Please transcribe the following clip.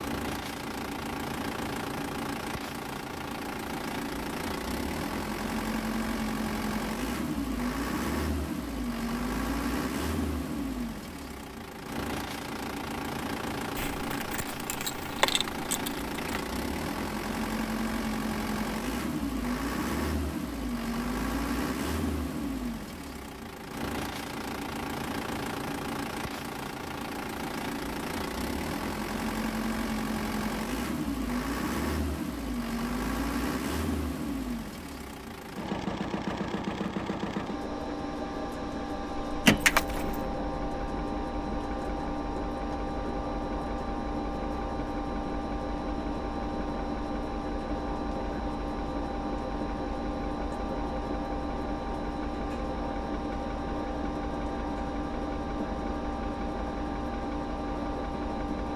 (no speech)